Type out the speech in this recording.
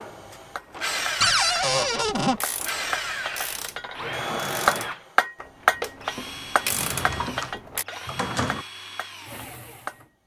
(no speech)